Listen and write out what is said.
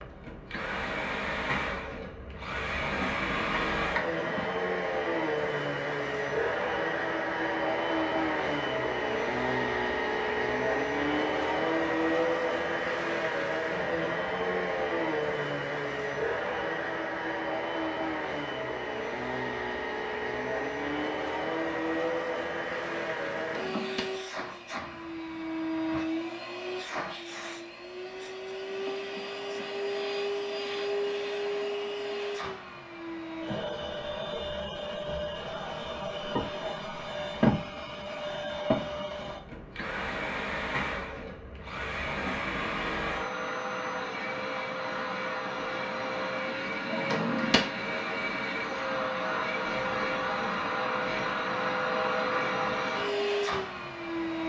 (no speech)